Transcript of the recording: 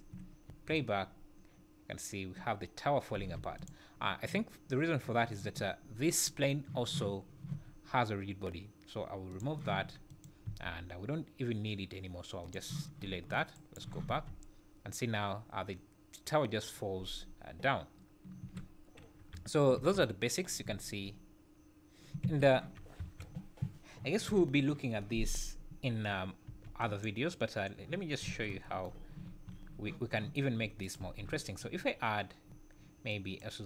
playback, you can see we have the tower falling apart. I think the reason for that is that this plane also has a rigid body. So I will remove that, and we don't even need it anymore. So I'll just delete that. Let's go back and see now the tower just falls down. So those are the basics you can see. And I guess we'll be looking at this in other videos, but let me just show you how we can even make this more interesting. So if I add maybe a